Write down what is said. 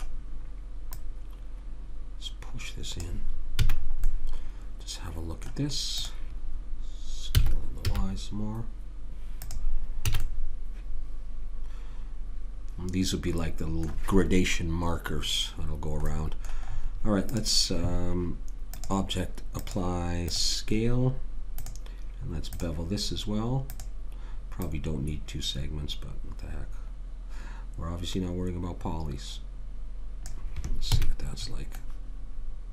Let's push this in. Just have a look at this. Scale in the Y some more. And these would be like the little gradation markers that'll go around. All right, let's object apply scale, and let's bevel this as well. Probably don't need 2 segments, but what the heck. We're obviously not worrying about polys. Let's see what that's like.